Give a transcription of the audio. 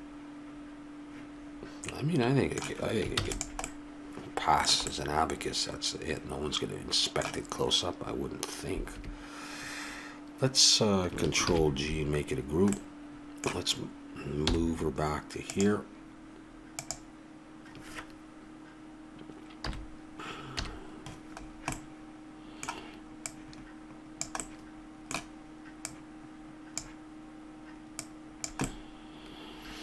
I mean, I think it could pass as an abacus. That's it. No one's going to inspect it close up, I wouldn't think. Let's Control G and make it a group. Let's move her back to here.